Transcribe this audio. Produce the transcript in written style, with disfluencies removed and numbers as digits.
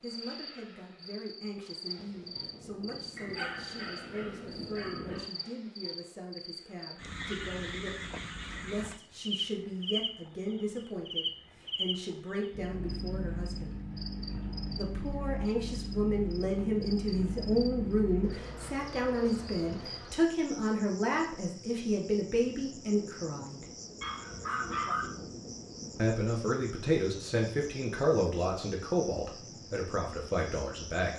His mother had got very anxious indeed, so much so that she was almost afraid when she did hear the sound of his cab to go and look, lest she should be yet again disappointed and should break down before her husband. The poor, anxious woman led him into his own room, sat down on his bed, took him on her lap as if he had been a baby, and cried. I have enough early potatoes to send 15 carload lots into Cobalt at a profit of $5 a bag.